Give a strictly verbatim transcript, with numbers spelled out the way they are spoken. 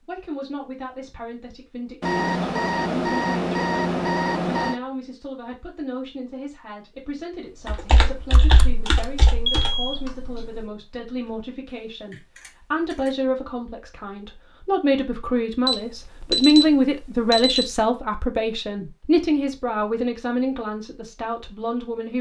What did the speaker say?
Wakem was not without this parenthetic vindictive. Now Missus Tulliver had put the notion into his head. It presented itself to him as a pleasure to do the very thing that caused Mister Tulliver the most deadly mortification, and a pleasure of a complex kind, not made up of crude malice, but mingling with it the relish of self-approbation. Knitting his brow with an examining glance at the stout blonde woman who